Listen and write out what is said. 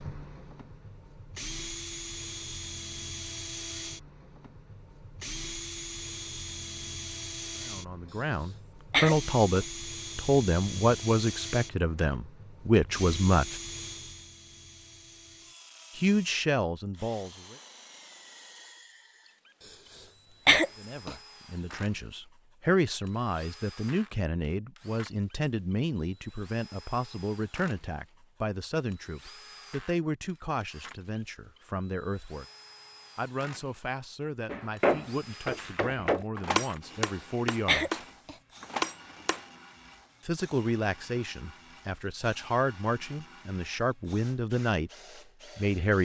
On the ground, Colonel Talbot told them what was expected of them, which was much. Huge shells and balls than ever in the trenches. Harry surmised that the new cannonade was intended mainly to prevent a possible return attack by the Southern troops, that they were too cautious to venture from their earthwork. I'd run so fast, sir, that my feet wouldn't touch the ground more than once every 40 yards. Physical relaxation after such hard marching and the sharp wind of the night made Harry